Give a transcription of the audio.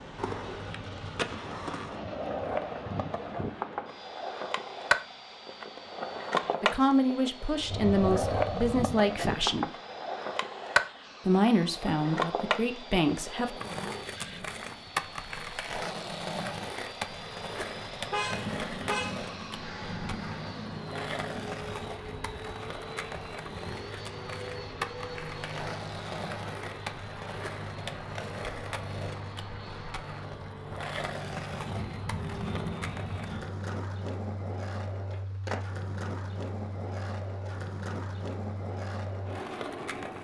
The comedy was pushed in the most businesslike fashion. The miners found that the Great Banks have